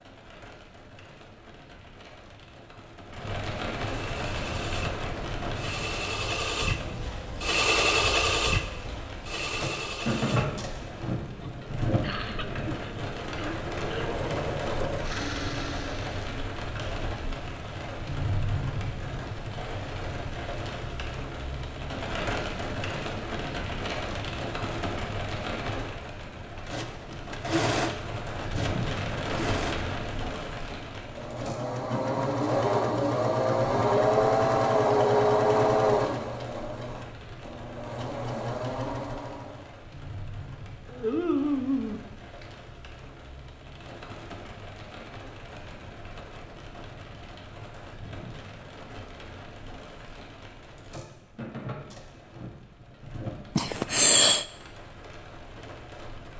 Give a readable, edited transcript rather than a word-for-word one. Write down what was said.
(no speech)